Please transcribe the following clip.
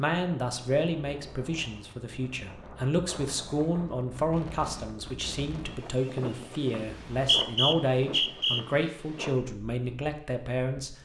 Man thus rarely makes provisions for the future, and looks with scorn on foreign customs which seem to betoken a fear lest in old age ungrateful children may neglect their parents